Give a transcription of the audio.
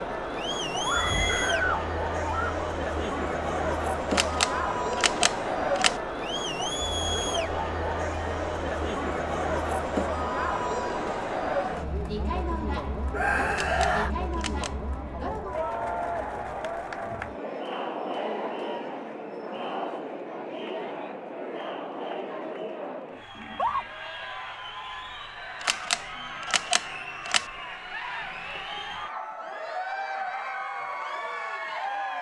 (no speech)